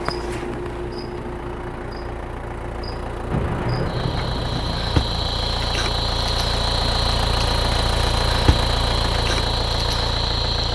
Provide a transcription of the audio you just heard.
(no speech)